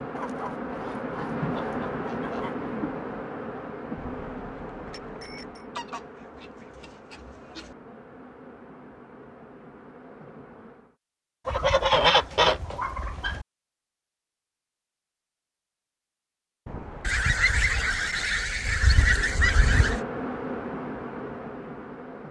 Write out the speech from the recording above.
(no speech)